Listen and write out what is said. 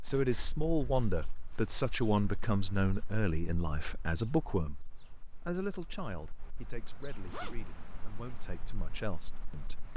So it is small wonder that such a one becomes known early in life as a bookworm. As a little child, he takes readily to reading and won't take to much else.